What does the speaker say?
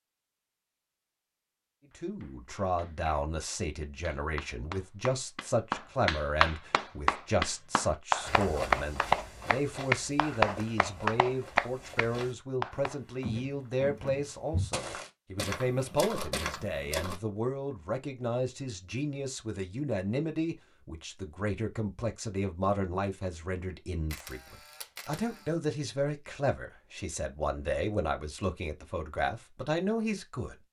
He too trod down a sated generation with just such clamor and with just such scorn, and they foresee that these brave torch-bearers will presently yield their place also. He was a famous poet in his day, and the world recognized his genius with a unanimity which the greater complexity of modern life has rendered infrequent. "I don't know that he's very clever," she said one day when I was looking at the photograph, "but I know he's good."